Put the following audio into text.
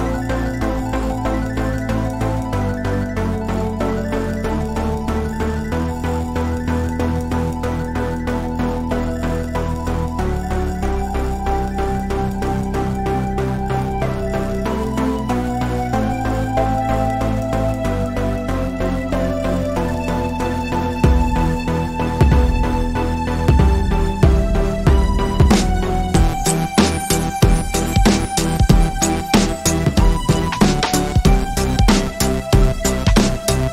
(no speech)